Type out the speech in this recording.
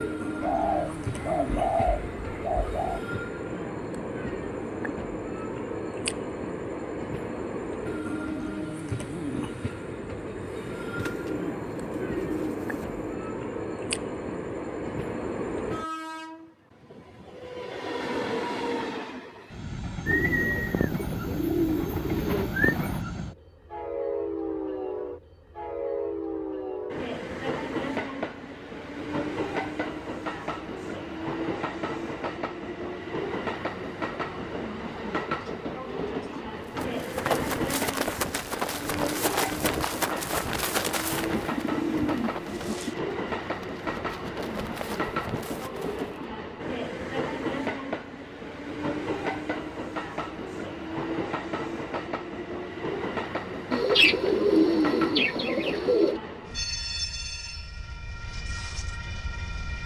(no speech)